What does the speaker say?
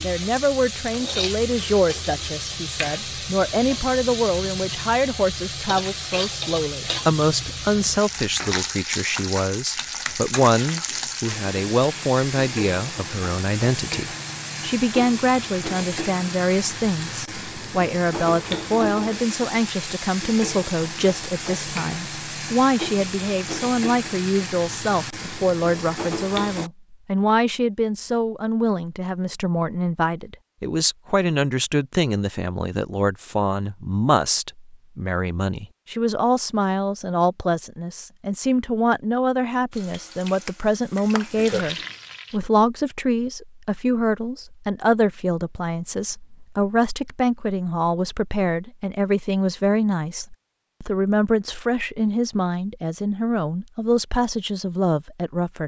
"There never were trains so late as yours, Duchess," he said, "nor any part of the world in which hired horses travel so slowly." A most unselfish little creature she was, but one who had a well-formed idea of her own identity. She began gradually to understand various things. Why Arabella Trefoil had been so anxious to come to Mistletoe just at this time. Why she had behaved so unlike her usual self before Lord Rufford's arrival. And why she had been so unwilling to have Mr. Morton invited. It was quite an understood thing in the family that Lord Fawn must marry money. She was all smiles and all pleasantness, and seemed to want no other happiness than what the present moment gave her. With logs of trees, a few hurdles, and other field appliances, a rustic banqueting hall was prepared, and everything was very nice, the remembrance fresh in his mind, as in her own, of those passages of love at Rufford.